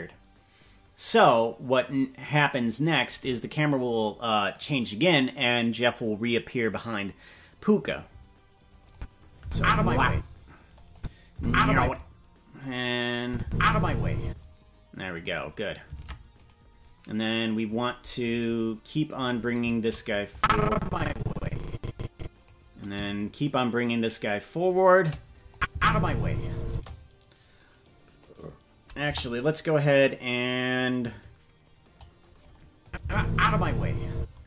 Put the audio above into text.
So what happens next is the camera will change again, and Jeff will reappear behind Puka. So out of my way. Out of my way. And out of my way. There we go. Good. And then we want to keep on bringing this guy forward. Out of my way. And then keep on bringing this guy forward. Out of my way. Actually, let's go ahead and... Out of my way.